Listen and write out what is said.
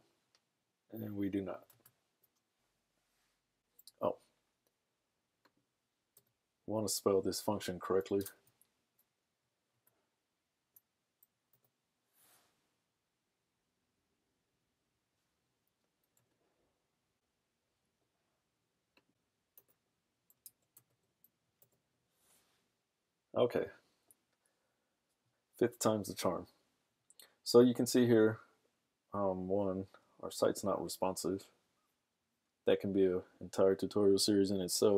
And we do not. Oh. I want to spell this function correctly. Okay, 5th time's the charm. So you can see here, one, our site's not responsive. That can be an entire tutorial series in itself.